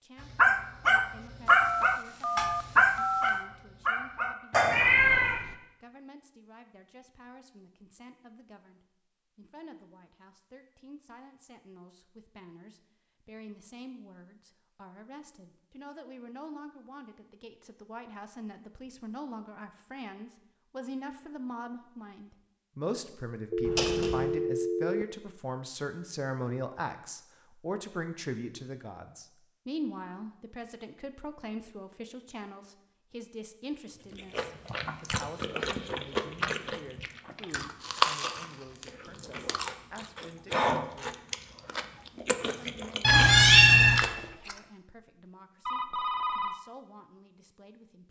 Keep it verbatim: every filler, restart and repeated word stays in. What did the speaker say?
champion of democratic security approach to detaining to ensuring probability of justice. Governments derive their just powers from the consent of the governed. In front of the White House, thirteen silent sentinels with banners bearing the same words are arrested. To know that we were no longer wanted at the gates of the White House and that the police were no longer our friends was enough for the mob mind. Most primitive peoples defined it as failure to perform certain ceremonial acts or to bring tribute to the gods. Meanwhile, the president could proclaim through official channels his disinterestedness. The palace workers and the unions appeared, who, turning angrily to the princess, asked indignantly, pure and perfect democracy to be so wantonly displayed with